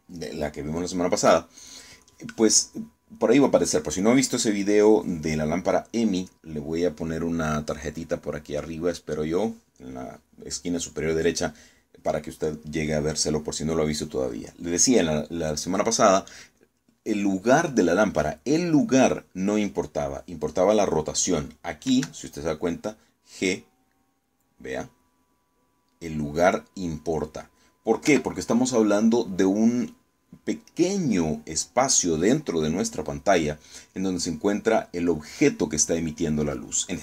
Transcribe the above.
de la que vimos la semana pasada, pues por ahí va a aparecer. Por si no ha visto ese video de la lámpara EMI, le voy a poner una tarjetita por aquí arriba, espero yo, en la esquina superior derecha, para que usted llegue a vérselo por si no lo ha visto todavía. Le decía la semana pasada, el lugar de la lámpara, el lugar no importaba, importaba la rotación. Aquí, si usted se da cuenta, G, vea, el lugar importa. ¿Por qué? Porque estamos hablando de un pequeño espacio dentro de nuestra pantalla en donde se encuentra el objeto que está emitiendo la luz. En